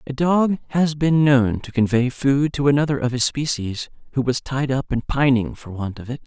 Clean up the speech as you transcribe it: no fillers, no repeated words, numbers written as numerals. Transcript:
A dog has been known to convey food to another of his species who was tied up and pining for want of it.